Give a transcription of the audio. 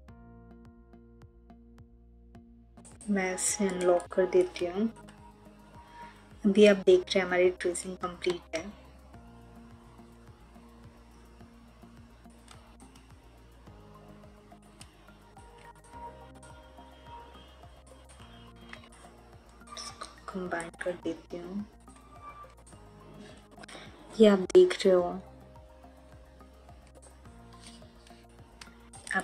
मैं इसे अनलॉक कर देती हूँ। अभी आप देख रहे हैं हमारी ट्रेसिंग कंप्लीट है। कंबाइन कर देती हूँ। ये आप देख रहे हो